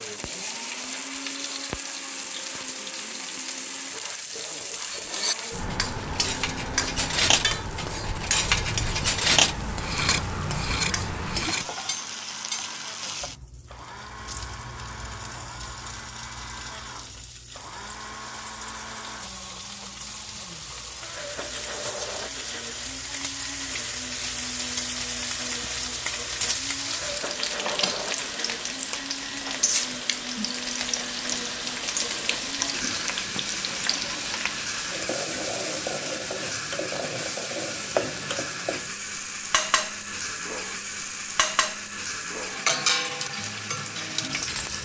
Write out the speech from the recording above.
(no speech)